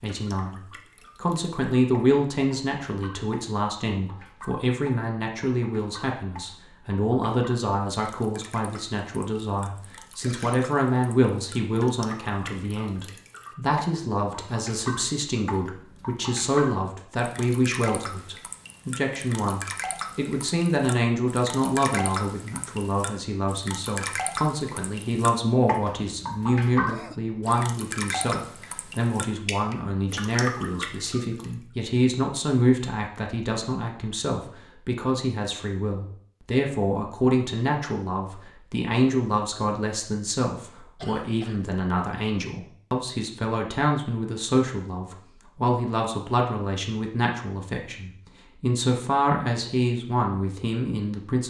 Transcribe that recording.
89. Consequently, the will tends naturally to its last end, for every man naturally wills happiness, and all other desires are caused by this natural desire, since whatever a man wills, he wills on account of the end. That is loved as a subsisting good, which is so loved that we wish well to it. Objection 1. It would seem that an angel does not love another with natural love as he loves himself. Consequently, he loves more what is numerically one with himself than what is one only generically or specifically. Yet he is not so moved to act that he does not act himself, because he has free will. Therefore, according to natural love, the angel loves God less than self, or even than another angel. He loves his fellow townsman with a social love, while he loves a blood relation with natural affection, insofar as he is one with him in the principle